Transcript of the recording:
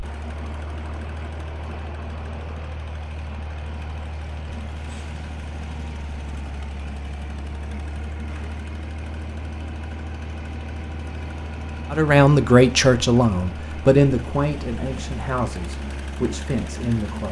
Not around the great church alone, but in the quaint and ancient houses which fence in the close.